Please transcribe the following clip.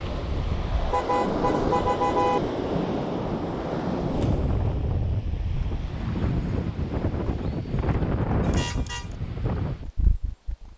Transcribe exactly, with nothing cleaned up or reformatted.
(no speech)